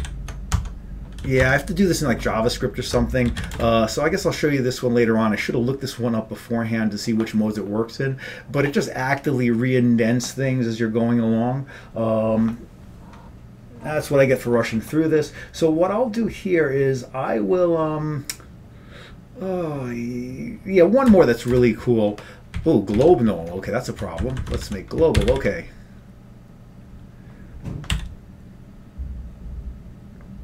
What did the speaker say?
Yeah, I have to do this in like JavaScript or something. So I guess I'll show you this one later on. I should have looked this one up beforehand to see which modes it works in. But it just actively re-indents things as you're going along. That's what I get for rushing through this. So what I'll do here is I will, yeah, one more that's really cool. Oh, globe null. Okay, that's a problem. Let's make global. Okay.